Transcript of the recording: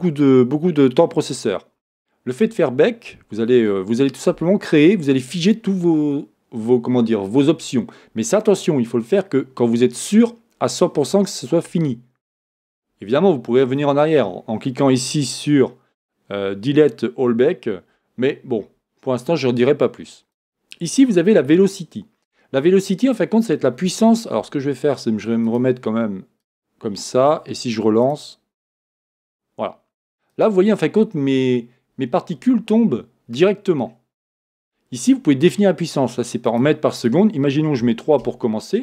beaucoup de temps processeur. Le fait de faire bec, vous allez tout simplement créer, vous allez figer tous vos options. Mais c'est attention, il faut le faire que quand vous êtes sûr à 100% que ce soit fini. Évidemment, vous pourrez revenir en arrière en cliquant ici sur Delete All Bec, mais bon, pour l'instant, je ne dirai pas plus. Ici, vous avez la Velocity. La Velocity, en fin de compte, ça va être la puissance. Alors, ce que je vais faire, c'est que je vais me remettre quand même comme ça, et si je relance, voilà. Là, vous voyez, en fin de compte, mes particules tombent directement. Ici, vous pouvez définir la puissance. Là, c'est par mètres par seconde. Imaginons que je mets 3 pour commencer.